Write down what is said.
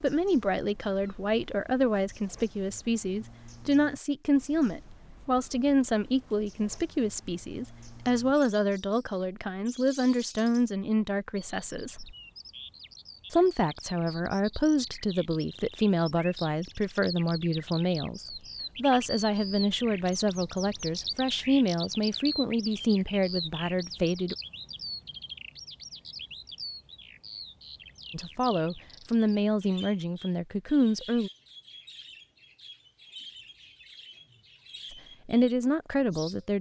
but many brightly colored white or otherwise conspicuous species do not seek concealment, whilst again some equally conspicuous species, as well as other dull-colored kinds, live under stones and in dark recesses. Some facts, however, are opposed to the belief that female butterflies prefer the more beautiful males. Thus, as I have been assured by several collectors, fresh females may frequently be seen paired with battered, faded, to follow from the males emerging from their cocoons early. And it is not credible that their